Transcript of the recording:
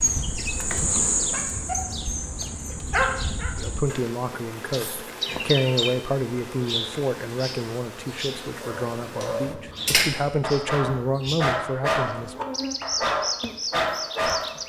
Punti and Mockery and Cope, carrying away part of the Athenian fort and wrecking one or two ships which were drawn up on the beach. This would happen to have chosen the wrong moment for acting on this.